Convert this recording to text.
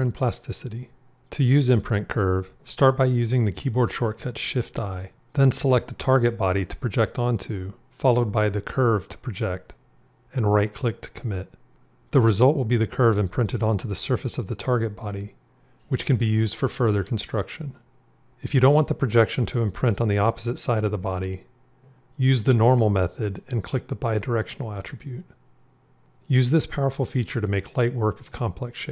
and plasticity. To use Imprint Curve, start by using the keyboard shortcut Shift-I, then select the target body to project onto, followed by the curve to project, and right-click to commit. The result will be the curve imprinted onto the surface of the target body, which can be used for further construction. If you don't want the projection to imprint on the opposite side of the body, use the normal method and click the bidirectional attribute. Use this powerful feature to make light work of complex shapes.